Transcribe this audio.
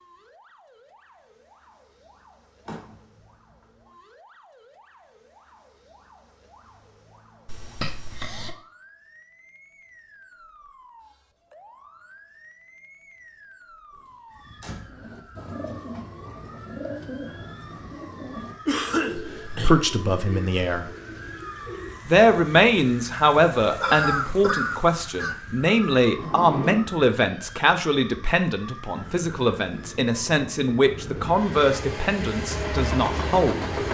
Perched above him in the air. There remains, however, an important question, namely, are mental events causally dependent upon physical events in a sense in which the converse dependence does not hold?